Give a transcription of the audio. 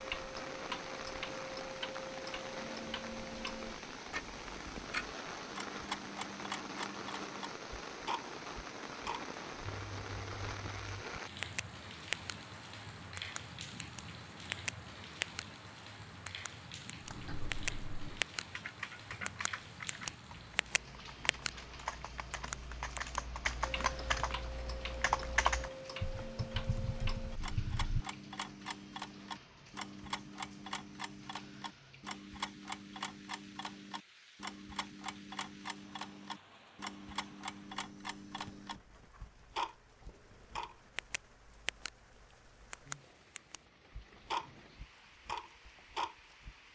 (no speech)